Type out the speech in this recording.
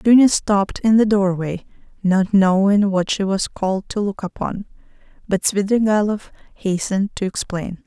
Dunya stopped in the doorway, not knowing what she was called to look upon, but Svidrigailov hastened to explain.